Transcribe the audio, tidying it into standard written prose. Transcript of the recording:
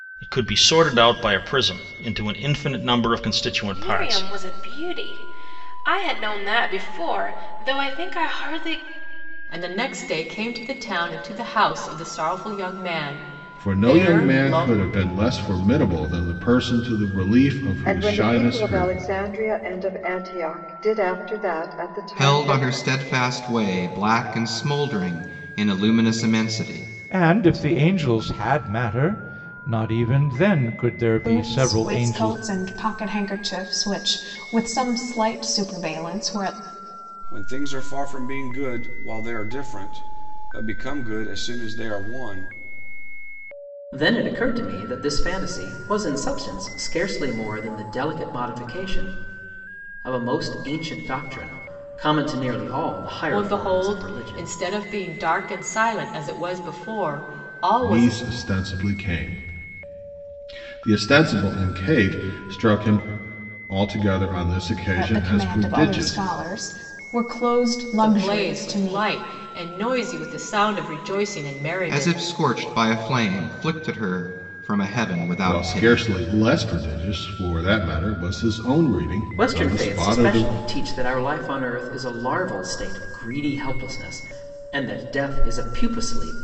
It could be sorted out by a prism into an infinite number of constituent parts. Miriam was a beauty. I had known that before, though I think I hardly... And the next day came to the town and to the house of the sorrowful young man. For no young man could have been less formidable than the person to the relief of whose shyness... And when the people of Alexandria and of Antioch did after that at the time... held on her steadfast way, black and smoldering in a luminous immensity. And if the angels had matter, not even then could there be several angels... waistcoats and pocket handkerchiefs, which, with some slight superveillance, were... When things are far from being good while they are different, but become good as soon as they are one... Then it occurred to me that this fantasy was in substance scarcely more than the delicate modification of a most ancient doctrine, common to nearly all the higher forms of religion. Instead of being dark and silent as it was before, all was... Niece ostensibly came. The ostensible in Kate struck him altogether on this occasion as prodigious. Scholars were closed luxuriously to light and noisy with the sound of rejoicing and merriment. As if scorched by a flame, flicked at her from a heaven without pity. Scarcely less prodigious, for that matter, was his own reading. Western faiths especially teach that our life on earth is a larval state of greedy helplessness, and that death is a pupa sleep